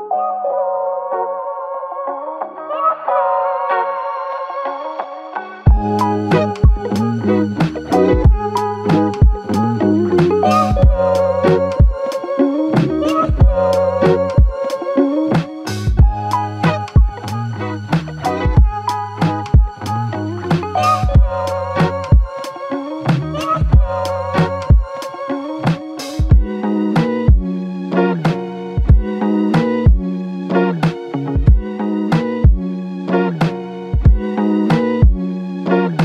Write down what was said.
(no speech)